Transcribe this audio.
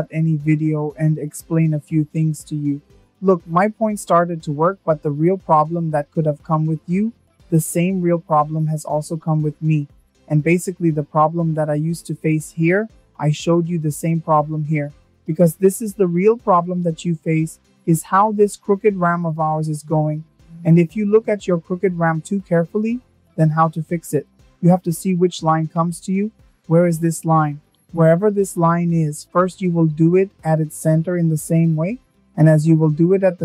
any video and explain a few things to you. Look, my point started to work, but the real problem that could have come with you, the same real problem has also come with me. And basically the problem that I used to face here, I showed you the same problem here. Because this is the real problem that you face, is how this crooked RAM of ours is going. And if you look at your crooked RAM too carefully, then how to fix it. You have to see which line comes to you. Where is this line? Wherever this line is, first you will do it at its center in the same way. And as you will do it at the